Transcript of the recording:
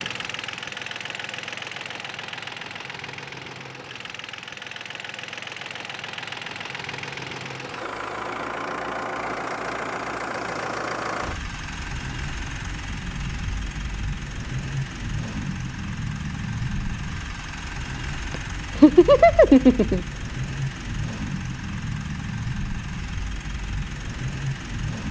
(no speech)